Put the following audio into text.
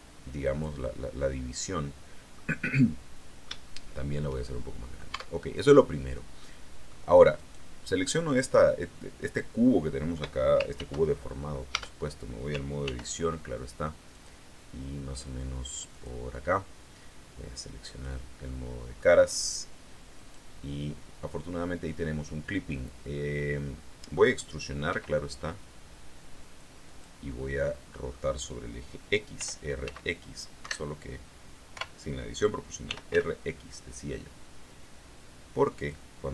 digamos, la división, también la voy a hacer un poco más grande. Ok, eso es lo primero. Ahora, selecciono este cubo que tenemos acá, este cubo deformado, por supuesto. Me voy al modo de edición, claro está. Y más o menos por acá voy a seleccionar el modo de caras. Y afortunadamente ahí tenemos un clipping. Voy a extrusionar, claro está. Y voy a rotar sobre el eje X, RX. Solo que sin la edición proporcional, RX, decía yo. Porque